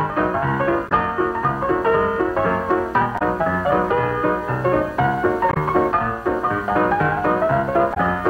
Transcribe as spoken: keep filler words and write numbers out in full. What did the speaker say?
(no speech)